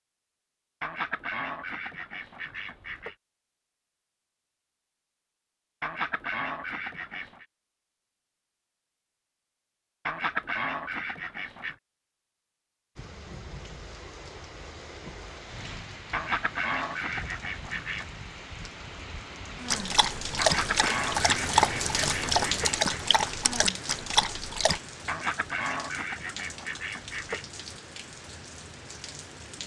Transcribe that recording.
(no speech)